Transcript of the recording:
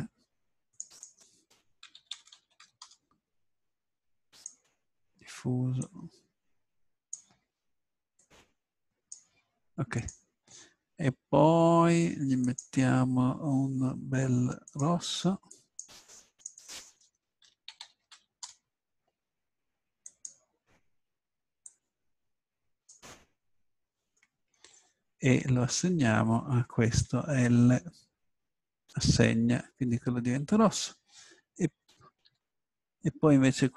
diffuso. Ok. E poi gli mettiamo un bel rosso. E lo assegniamo a questo L, assegna, quindi quello diventa rosso. E poi invece